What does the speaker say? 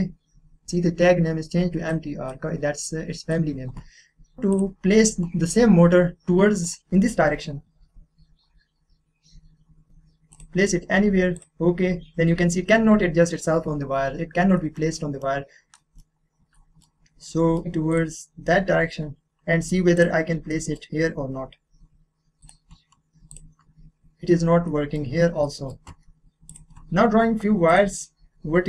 See, the tag name is changed to MTR. That's its family name. To place the same motor towards in this direction, place it anywhere. Okay, then you can see it cannot adjust itself on the wire. It cannot be placed on the wire. So towards that direction and see whether I can place it here or not. It is not working here also. Now drawing few wires vertically